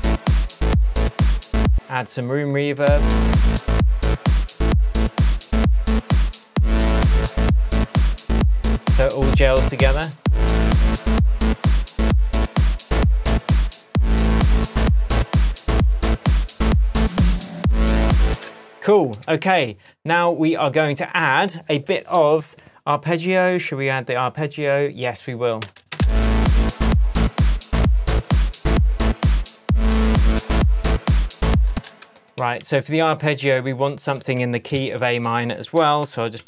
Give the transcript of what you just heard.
Add some room reverb. So it all gels together. Cool, okay, now we are going to add a bit of arpeggio. Should we add the arpeggio? Yes, we will. Right, so for the arpeggio, we want something in the key of A minor as well, so I'll just